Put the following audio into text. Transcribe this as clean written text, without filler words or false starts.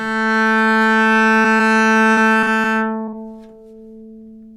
(no speech)